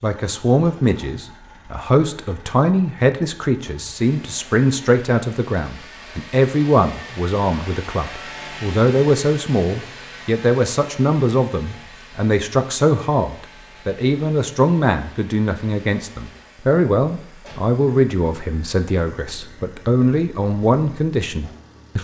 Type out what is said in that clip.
Like a swarm of midges, a host of tiny headless creatures seemed to spring straight out of the ground, and every one was armed with a club. Although they were so small, yet there were such numbers of them, and they struck so hard, that even a strong man could do nothing against them. "Very well, I will rid you of him," said the ogress, "but only on one condition.